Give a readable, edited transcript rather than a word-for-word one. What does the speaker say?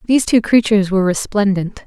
These two creatures were resplendent.